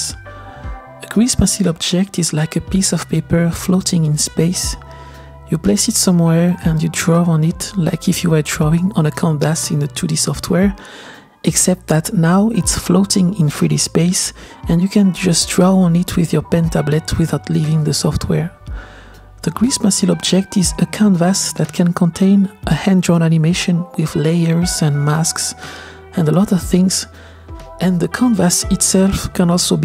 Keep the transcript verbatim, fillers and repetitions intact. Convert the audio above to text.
A grease pencil object is like a piece of paper floating in space. You place it somewhere and you draw on it like if you were drawing on a canvas in a two D software, except that now it's floating in three D space and you can just draw on it with your pen tablet without leaving the software. The grease pencil object is a canvas that can contain a hand-drawn animation with layers and masks and a lot of things, and the canvas itself can also be